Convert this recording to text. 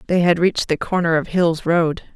They had reached the corner of Hills Road.